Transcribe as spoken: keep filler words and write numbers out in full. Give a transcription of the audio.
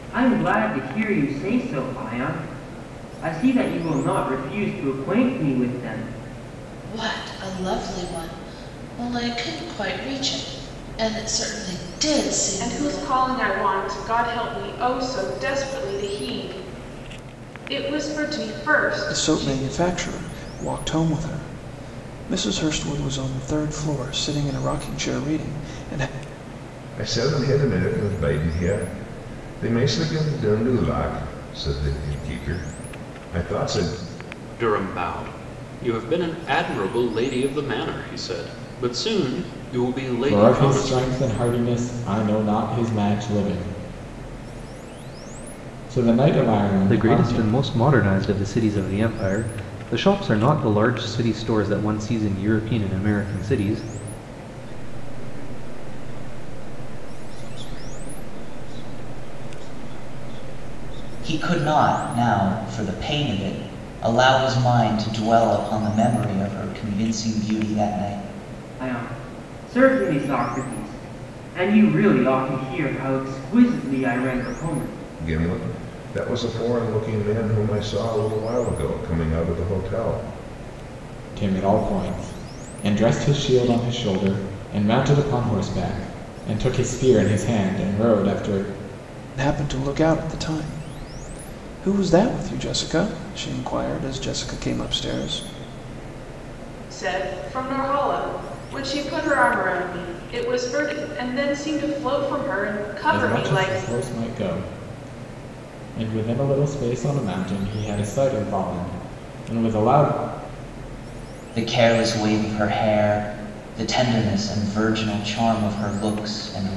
I'm glad to hear you say so, Ion. I see that you will not refuse to acquaint me with them. What a lovely one. Only I couldn't quite reach it. And it certainly did seem and to whose calling I want, God help me, oh so desperately to heed. It whispered to me first. The soap manufacturer walked home with her. Missus Hurstwood was on the third floor, sitting in a rocking chair reading, and I seldom had a minute with Biden here. They mostly go down to the lock, said the innkeeper. I thought so. Durham bowed. You have been an admirable lady of the manor, he said, but soon you will be lady of his strength and hardiness, I know not his match living. So the Knight of Ireland, the greatest and most modernized of the cities of the Empire, the shops are not the large city stores that one sees in European and American cities. He could not, now, for the pain of it, allow his mind to dwell upon the memory of her convincing beauty that night. Ion, certainly, Socrates, and you really ought to hear how exquisitely I rank Homer. Gimlet, that was a foreign-looking man whom I saw a little while ago coming out of the hotel. Came at all points, and dressed his shield on his shoulder, and mounted upon horseback, and took his spear in his hand, and rode after... happened to look out at the time. Who was that with you, Jessica? She inquired as Jessica came upstairs. Said, from Norhala. When she put her arm around me, it whispered, and then seemed to float from her and cover me like... as much as the horse might go. And within a little space on a mountain he had a cider fallen, and with a loud... The careless wave of her hair, the tenderness and virginal charm of her looks and